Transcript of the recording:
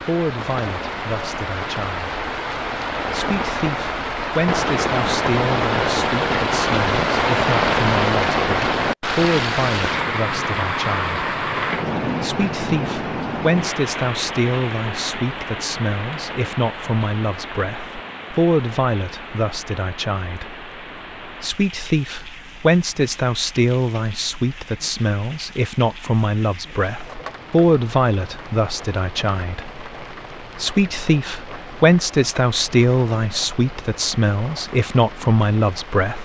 Poured violet, thus did I chide. Sweet thief, whence didst thou steal that sweet that smells, if not from my lot here? Poured violet, thus did I chide. Sweet thief, whence didst thou steal thy sweet that smells, if not from my love's breath? Poured violet, thus did I chide. Sweet thief, whence didst thou steal thy sweet that smells, if not from my love's breath? Poured violet, thus did I chide. Sweet thief, whence didst thou steal thy sweet that smells, if not from my love's breath?